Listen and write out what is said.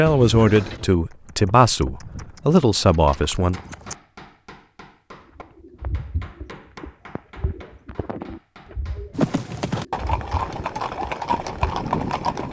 Bell was ordered to Tibasu, a little sub-office one.